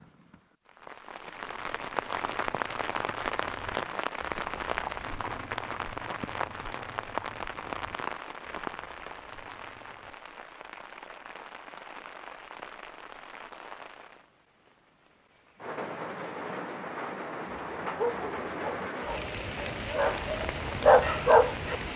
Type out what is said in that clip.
(no speech)